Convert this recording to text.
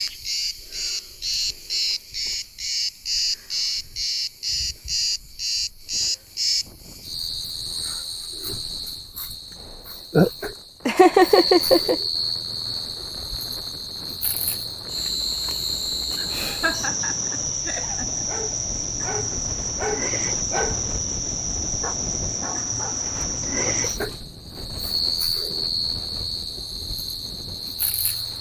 (no speech)